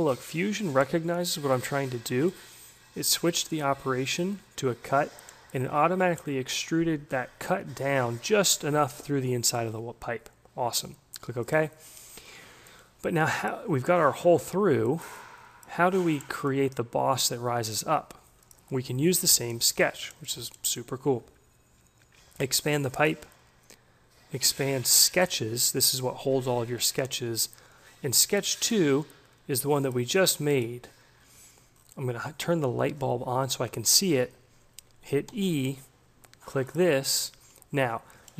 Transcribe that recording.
Look, Fusion recognizes what I'm trying to do. It switched the operation to a cut, and it automatically extruded that cut down just enough through the inside of the pipe. Awesome. Click OK. But now we've got our hole through. How do we create the boss that rises up? We can use the same sketch, which is super cool. Expand the pipe. Expand sketches. This is what holds all of your sketches. And sketch 2 is the one that we just made. I'm going to turn the light bulb on so I can see it. Hit E. Click this. Now,